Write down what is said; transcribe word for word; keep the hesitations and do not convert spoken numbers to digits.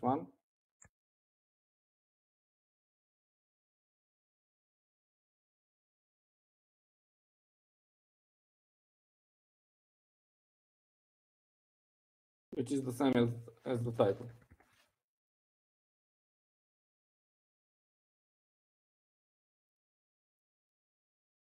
one. Which is the same as, as the title.